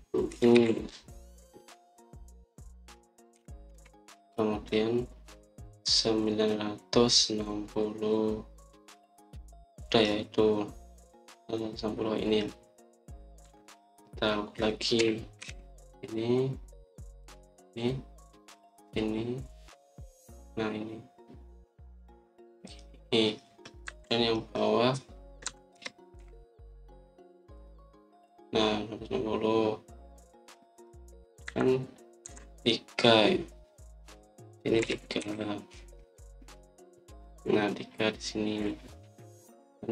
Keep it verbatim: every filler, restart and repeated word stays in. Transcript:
ini. Kemudian sembilan ratus enam puluh, udah ya, itu enam puluh ini. Kita lagi ini ini ini nah ini ini dan yang bawah nah seratus enam puluh kan tiga ya. Ini tiga, nah tiga di sini.